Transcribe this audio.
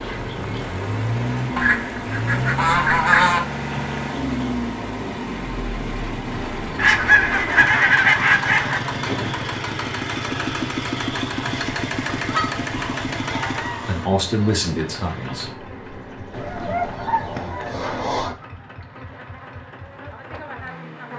And Austin listened in silence.